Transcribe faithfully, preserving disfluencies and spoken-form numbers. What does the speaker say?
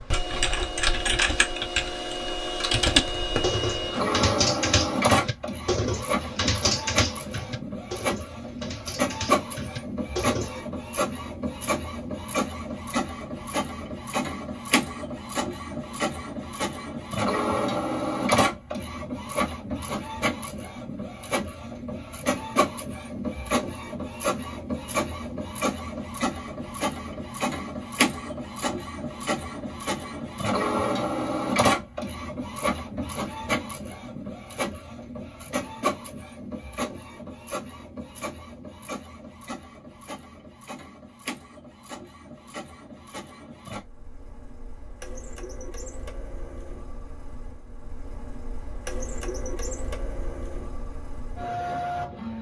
(no speech)